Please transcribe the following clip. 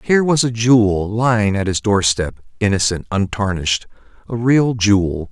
Here was a jewel lying at his doorstep, innocent, untarnished, a real jewel.